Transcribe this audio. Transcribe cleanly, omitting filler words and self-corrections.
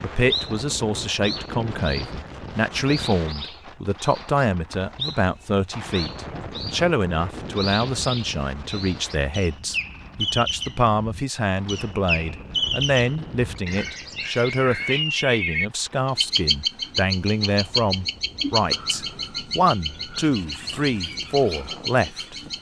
The pit was a saucer-shaped concave, naturally formed, with a top diameter of about 30 feet, shallow enough to allow the sunshine to reach their heads. He touched the palm of his hand with the blade, and then, lifting it, showed her a thin shaving of scarf skin dangling therefrom. Right. 1, 2, 3, 4, left.